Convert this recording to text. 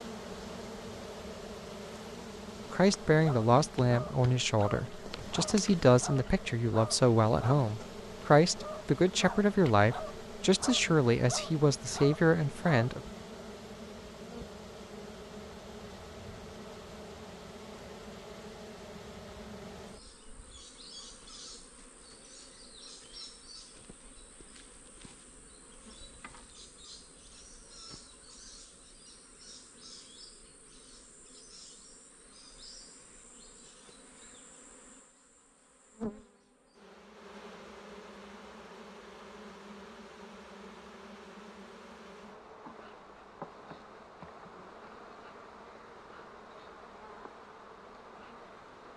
Christ bearing the lost lamb on his shoulder, just as he does in the picture you love so well at home. Christ, the good shepherd of your life, just as surely as he was the Savior and friend